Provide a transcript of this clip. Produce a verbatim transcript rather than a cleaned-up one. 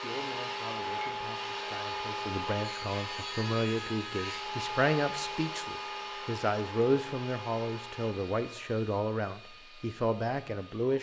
The old man saw the working patch of sky in place of the branch column so familiar to his gaze. He sprang up speechless. His eyes rose from their hollows till the whites showed all around. He fell back in a bluish